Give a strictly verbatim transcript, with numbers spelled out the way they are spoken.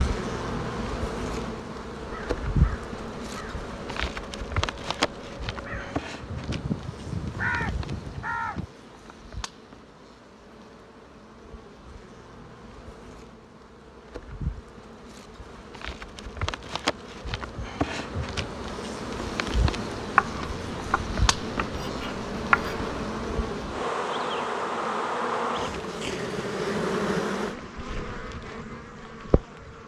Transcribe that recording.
(no speech)